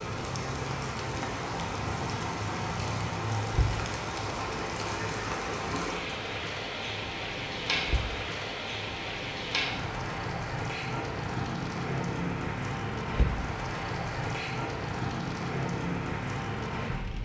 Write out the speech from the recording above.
(no speech)